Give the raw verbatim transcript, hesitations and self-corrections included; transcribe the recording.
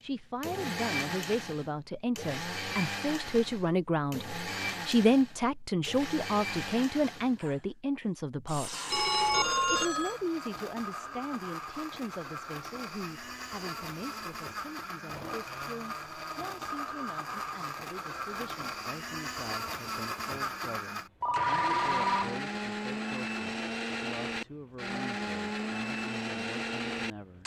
She fired a gun at her vessel about to enter and forced her to run aground. She then tacked and shortly after came to an anchor at the entrance of the pass. It was not easy to understand the intentions of this vessel who, having commenced with activities on the first clearance, now seemed to announce an amicable disposition. Racing sides have been full flooding. Two of her wings than ever.